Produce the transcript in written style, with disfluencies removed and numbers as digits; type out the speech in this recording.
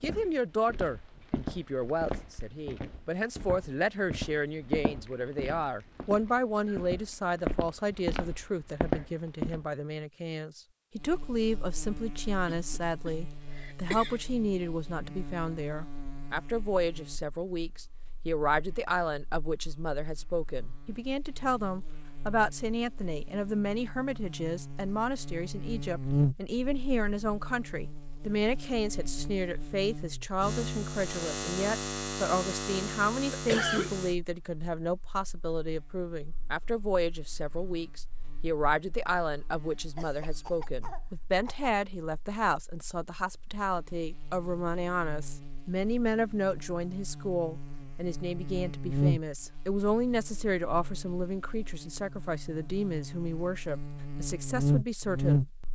"Give him your daughter, and keep your wealth," said he, "but henceforth let her share in your gains, whatever they are." One by one he laid aside the false ideas of the truth that had been given to him by the Manicheans. He took leave of Simplicianus sadly. The help which he needed was not to be found there. After a voyage of several weeks, he arrived at the island of which his mother had spoken. He began to tell them about St. Anthony, and of the many hermitages and monasteries in Egypt, and even here in his own country. The Manicheans had sneered at faith as childish and credulous, and yet, thought Augustine, how many things he believed that he could have no possibility of proving. After a voyage of several weeks, he arrived at the island of which his mother had spoken. With bent head he left the house, and sought the hospitality of Romanianus. Many men of note joined his school, and his name began to be famous. It was only necessary to offer some living creatures in sacrifice to the demons whom he worshipped, and success would be certain.